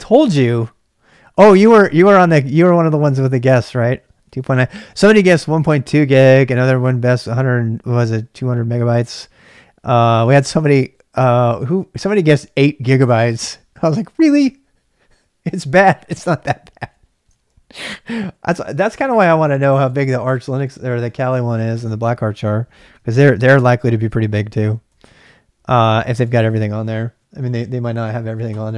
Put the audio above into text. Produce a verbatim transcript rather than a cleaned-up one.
Told you. Oh, you were you were on the you were one of the ones with the guests, right? two point nine. Somebody guessed one point two gig. Another one guessed one hundred. Was it two hundred megabytes? Uh, we had somebody uh who somebody guessed eight gigabytes. I was like, really? It's bad. It's not that bad. That's that's kind of why I want to know how big the Arch Linux or the Kali one is and the Black Arch are, because they're they're likely to be pretty big too. Uh, if they've got everything on there. I mean, they they might not have everything on there.